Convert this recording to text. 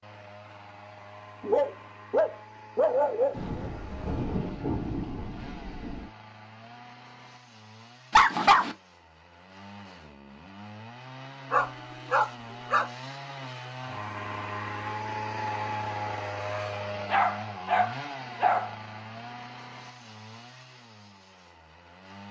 (no speech)